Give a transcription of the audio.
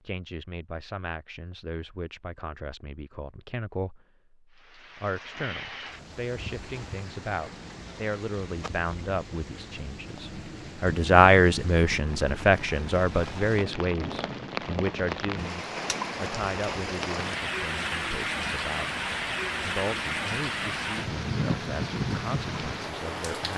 Changes made by some actions, those which by contrast may be called mechanical, are external. They are shifting things about. They are literally bound up with these changes. Our desires, emotions, and affections are but various ways in which our doings are tied up with the doings of things and persons about, and all these moves receive themselves as consequences of their